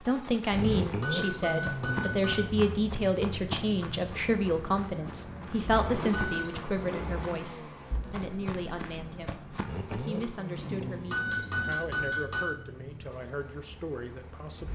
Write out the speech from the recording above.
Don't think I mean, she said, that there should be a detailed interchange of trivial confidence. He felt the sympathy which quivered in her voice, and it nearly unmanned him. He misunderstood her meaning. How it never occurred to me till I heard your story that possibly